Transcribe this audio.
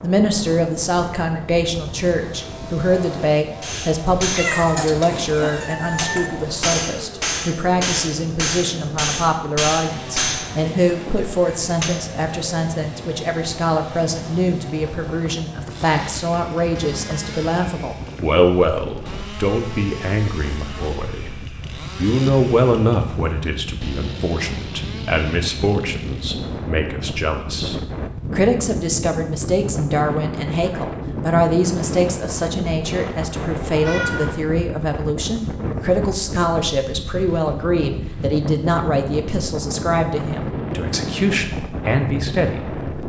The minister of the South Congregational Church, who heard the debate, has publicly called your lecturer an unscrupulous sophist who practices imposition upon a popular audience, and who put forth sentence after sentence which every scholar present knew to be a perversion of the facts so outrageous as to be laughable. Well, well, don't be angry, my boy. You know well enough what it is to be unfortunate, and misfortunes make us jealous. Critics have discovered mistakes in Darwin and Haeckel, but are these mistakes of such a nature as to prove fatal to the theory of evolution? Critical scholarship is pretty well agreed that he did not write the epistles ascribed to him. To execution, and be steady.